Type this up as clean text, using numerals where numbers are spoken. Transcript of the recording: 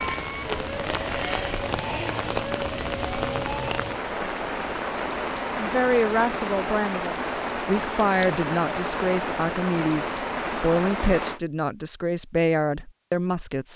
Very irascible Bramidas. Weak fire did not disgrace Archimedes. Boiling pitch did not disgrace Bayard. Their muskets